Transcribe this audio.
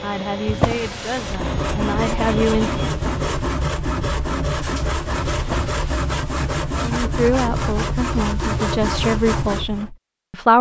I'd have you say it does that, and I'd have you He threw out both her hands with a gesture of repulsion. The flower